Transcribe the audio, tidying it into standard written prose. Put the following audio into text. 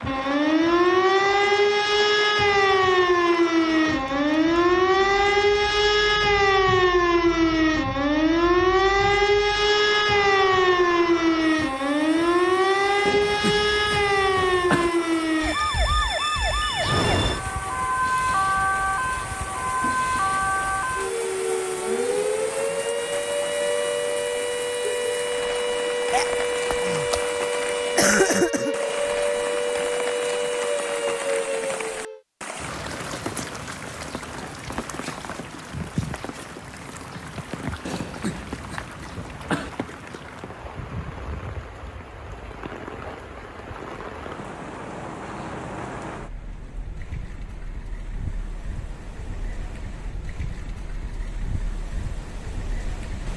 (no speech)